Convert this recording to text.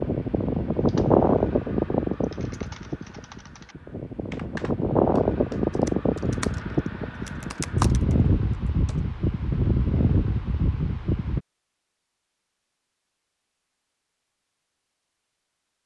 (no speech)